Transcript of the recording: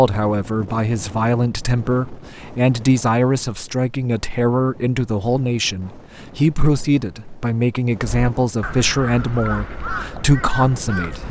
however, by his violent temper, and desirous of striking a terror into the whole nation, he proceeded, by making examples of Fisher and Moore, to consummate